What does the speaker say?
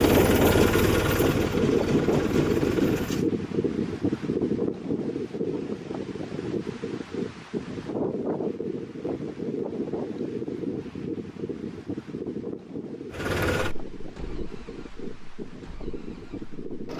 (no speech)